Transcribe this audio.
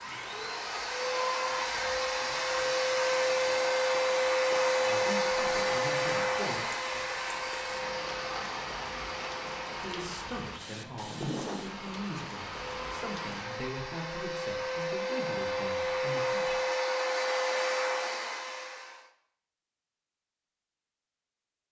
His stumps and all descended unusually. Sometimes they would have to accept just a regular bump in the head.